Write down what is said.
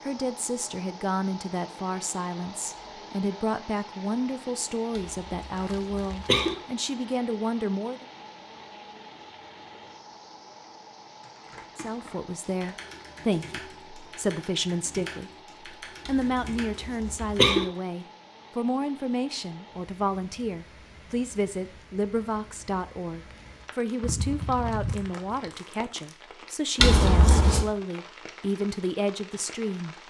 Her dead sister had gone into that far silence and had brought back wonderful stories of that outer world, and she began to wonder more than herself what was there. "Thank you," said the fisherman stiffly, and the mountaineer turned silently away. For more information or to volunteer, please visit LibriVox.org, for he was too far out in the water to catch her, so she advanced slowly, even to the edge of the stream,